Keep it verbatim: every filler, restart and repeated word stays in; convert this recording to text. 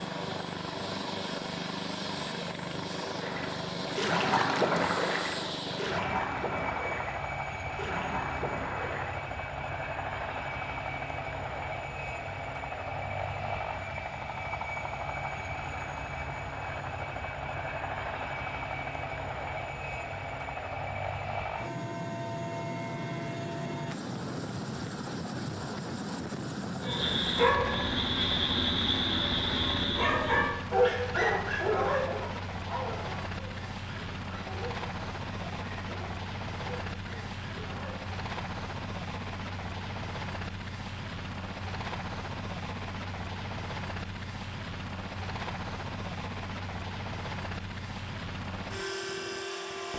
(no speech)